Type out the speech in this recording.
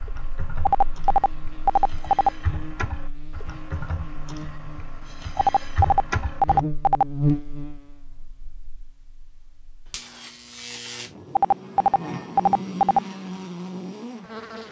(no speech)